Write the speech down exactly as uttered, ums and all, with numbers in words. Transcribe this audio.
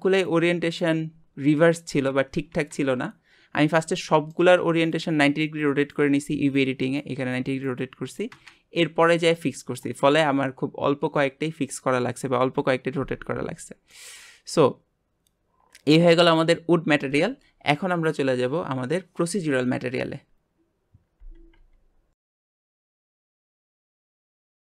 সবগুলোই orientation reverse ছিল বা ঠিকঠাক ছিল না। আমি ফার্স্টে সবগুলার ওরিয়েন্টেশন নাইনটি ডিগ্রি রোটেট করে নিছি ইউভি এডিটিংয়ে, এখানে নাইনটি ডিগ্রি রোটেট করছি, এরপরে যাই ফিক্স করছি, ফলে আমার খুব অল্প কয়েকটাই ফিক্স করা লাগছে বা অল্প কয়েকটাই রোটেট করা লাগছে। সো এই হয়ে গেল আমাদের উড ম্যাটেরিয়াল। এখন আমরা চলে যাব আমাদের প্রসিডিউরাল ম্যাটেরিয়ালে।